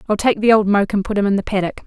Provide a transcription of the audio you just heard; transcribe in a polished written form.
I'll take the old moke and put him in the paddock.